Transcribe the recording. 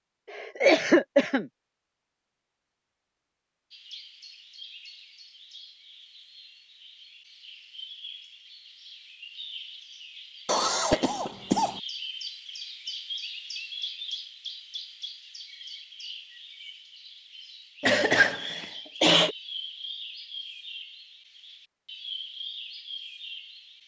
(no speech)